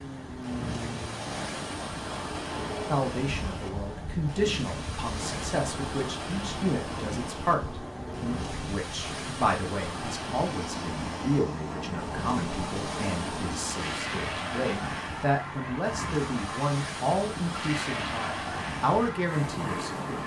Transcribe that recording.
Elevation of the world conditional upon the success with which each unit does its part, which, by the way, has always been the real religion of common people and is so still today, that unless there be one all-inclusive God, our guarantee of security